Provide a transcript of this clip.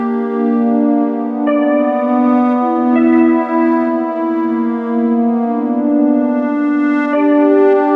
(no speech)